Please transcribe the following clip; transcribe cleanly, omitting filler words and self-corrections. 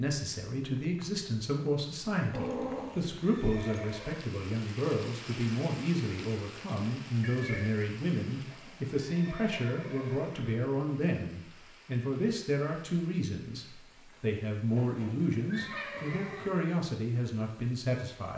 necessary to the existence of our society. The scruples of respectable young girls could be more easily overcome than those of married women if the same pressure were brought to bear on them, and for this there are 2 reasons. They have more illusions, and their curiosity has not been satisfied.